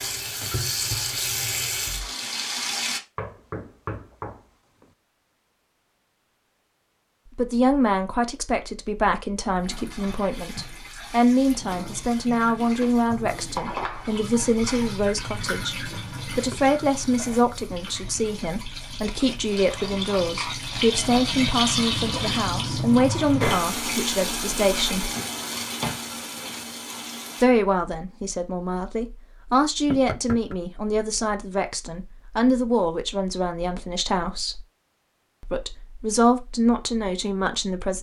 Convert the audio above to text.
But the young man quite expected to be back in time to keep the appointment, and meantime he spent an hour wandering round Rexton in the vicinity of Rose Cottage, but afraid lest Mrs. Octagon should see him and keep Juliet within doors, he abstained from passing in front of the house and waited on the path which led to the station. "Very well then," he said more mildly. "Ask Juliet to meet me on the other side of Rexton, under the wall which runs around the unfinished house." But, resolved not to know too much in the presence